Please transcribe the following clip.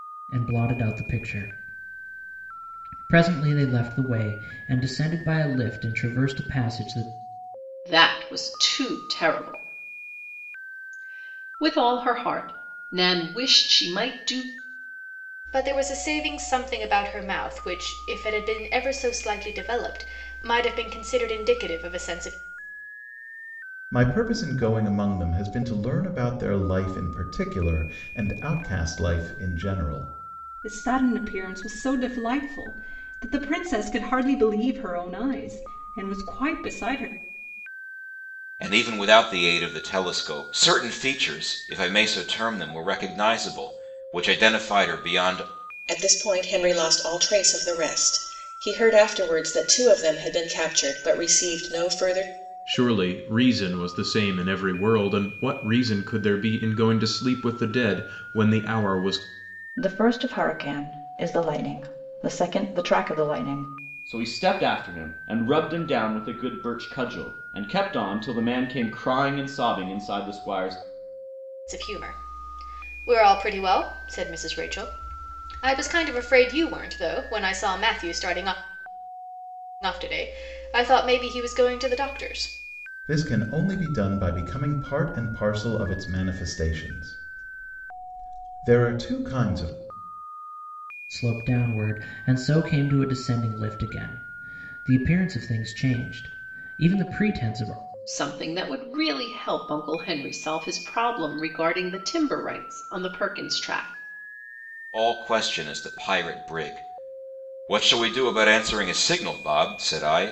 and blotted out the picture. Presently they left the way and descended by a lift and traversed a passage that was too terrible. With all her heart, Nan wished she might do, but there was a saving something about her mouth which, if it had been ever so slightly developed, might have been considered indicative of a sense of... My purpose in going among them has been to learn about their life in particular and outcast life in general. This sudden appearance was so delightful that the princess could hardly believe her own eyes, and was quite beside her. And even without the aid of the telescope, certain features, if I may so term them, were recognizable, which identified her beyond... At this point Henry lost all trace of the rest. He heard afterwards that 2 of them had been captured, but received no further... Surely reason was the same in every world, and what reason could there be in going to sleep with the dead when the hour was... The first of Hurricane is the lightning, the second the track of the lightning. So he stepped after him, and rubbed him down with a good birch cudgel, and kept on till the man came crying and sobbing inside the squire's... Of humor. We're all pretty well, said Mrs. Rachel. I was kind of afraid you weren't, though, when I saw Matthew starting off today. I thought maybe he was going to the doctor's. This can only be done by becoming part and parcel of its manifestations. There are 2 kinds of... sloped downward, and so came to a descending lift again. The appearance of things changed. Even the pretense of... Something that would really help Uncle Henry solve his problem regarding the timber rights on the Perkins tract. All question is the pirate brig. What shall we do about answering a signal, Bob? Said I.